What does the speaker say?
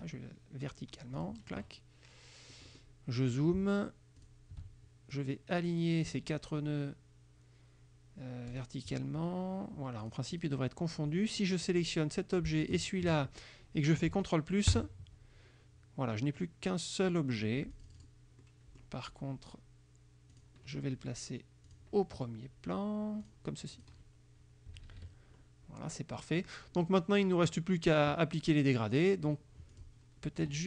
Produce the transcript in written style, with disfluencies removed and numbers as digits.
verticalement, clac. Je zoome. Je vais aligner ces 4 nœuds verticalement. Voilà, en principe, ils devraient être confondus. Si je sélectionne cet objet et celui-là, et que je fais CTRL+, voilà, je n'ai plus qu'un seul objet. Par contre, je vais le placer au premier plan, comme ceci. Voilà, c'est parfait. Donc maintenant, il ne nous reste plus qu'à appliquer les dégradés. Donc peut-être juste